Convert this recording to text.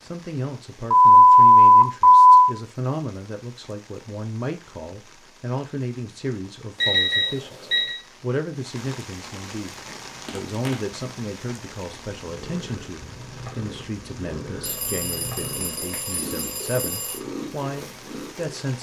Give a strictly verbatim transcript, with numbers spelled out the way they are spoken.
Something else apart from the three main interests is a phenomena that looks like what one might call an alternating series of falls of fishes, whatever the significance may be. It was only that something occurred to call special attention to in the streets of Memphis, January fifteenth, eighteen seventy-seven. Why, that sense